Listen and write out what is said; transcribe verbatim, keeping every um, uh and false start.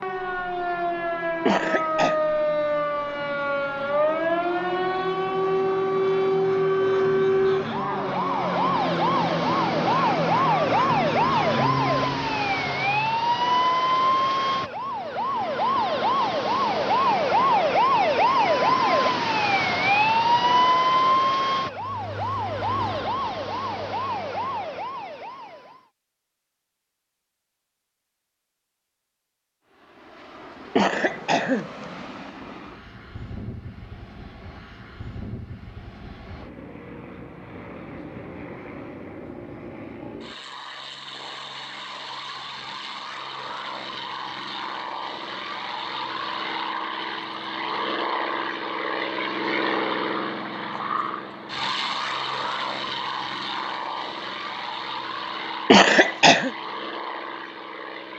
(no speech)